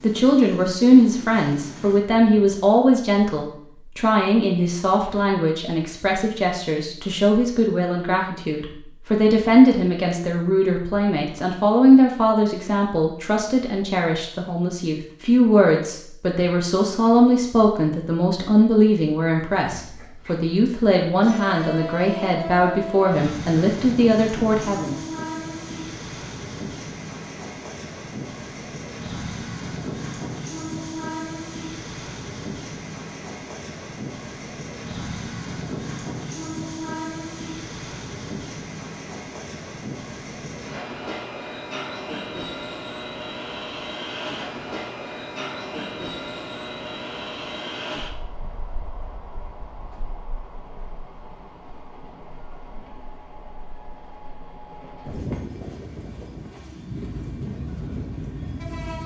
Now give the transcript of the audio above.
The children were soon his friends, for with them he was always gentle, trying in his soft language and expressive gestures to show his goodwill and gratitude, for they defended him against their ruder playmates, and following their father's example, trusted and cherished the homeless youth. Few words, but they were so solemnly spoken that the most unbelieving were impressed, for the youth laid one hand on the grey head bowed before him and lifted the other toward heaven.